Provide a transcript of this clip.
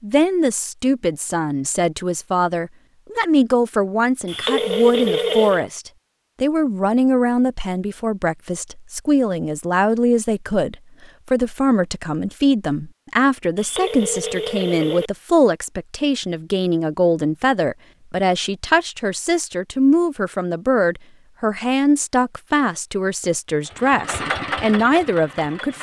Then the stupid son said to his father, "Let me go for once and cut wood in the forest." They were running around the pen before breakfast, squealing as loudly as they could, for the farmer to come and feed them. After, the second sister came in with the full expectation of gaining a golden feather, but as she touched her sister to move her from the bird, her hand stuck fast to her sister's dress, and neither of them could